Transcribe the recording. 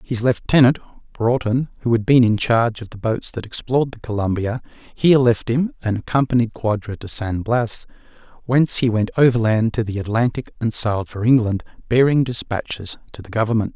His lieutenant, Broughton, who had been in charge of the boats that explored the Columbia, here left him and accompanied Quadra to San Blas, whence he went overland to the Atlantic and sailed for England, bearing dispatches to the government.